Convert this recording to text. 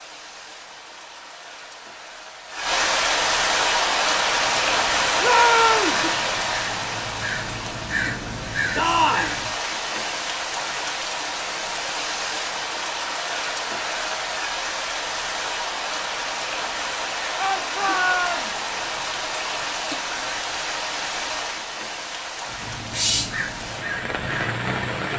(no speech)